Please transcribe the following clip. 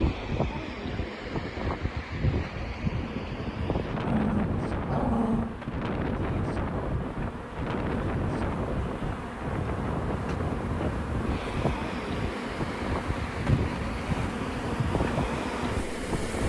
(no speech)